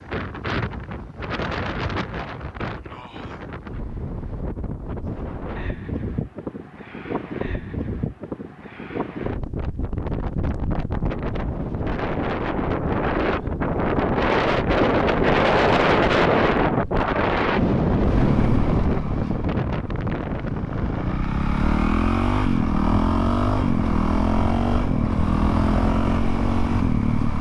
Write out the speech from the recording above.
(no speech)